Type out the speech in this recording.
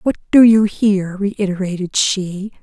"What do you hear?" reiterated she.